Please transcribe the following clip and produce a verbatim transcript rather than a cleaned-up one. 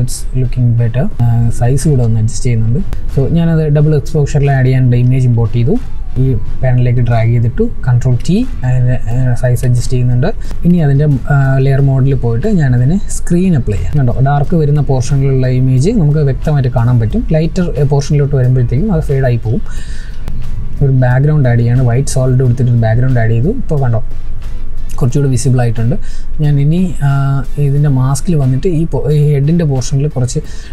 it's looking better. Uh, size would adjust cheyyunnundu. So njan double exposure la add cheyanada image import cheyidu. This panel drag it control T and uh, size adjust cheyyunnundu. Ini adinte uh, layer mode il poyittu njan adine screen apply cheyam. Dark varuna portion ulla image namukku vyaktamayitte kaanan pattum. Lighter portion ilottu varumbothekkum adu fade aayi povum. ഒരു background add ചെയ്യാണ് white solid എടുത്തിട്ട് background add ചെയ്തു ഇപ്പോൾ കണ്ടോ കുറച്ചുകൂടി visible ആയിട്ടുണ്ട് ഞാൻ ഇനി ഇതിൻ്റെ മാസ്കിൽ വന്നിട്ട് ഈ ഹെഡിൻ്റെ പോർഷനിൽ കുറച്ച്